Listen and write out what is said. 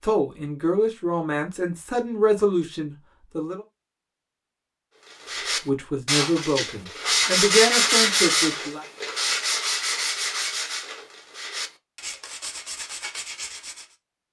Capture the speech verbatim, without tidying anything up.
So, in girlish romance and sudden resolution, the little which was never broken, and began a friendship which lasted.